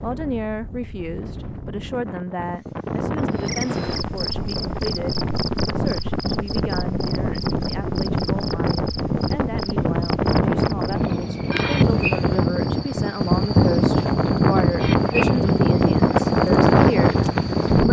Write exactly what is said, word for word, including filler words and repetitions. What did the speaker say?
Laudonnière refused, but assured them that, as soon as the defences of the fort should be completed, the search should be begun in earnest for the Appalachian gold mine, and that meanwhile two small vessels, being building on the river, should be sent along the coast to barter for provisions with the Indians, thirst cleared.